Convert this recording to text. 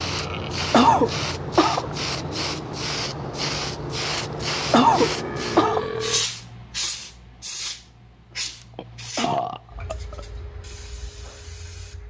(no speech)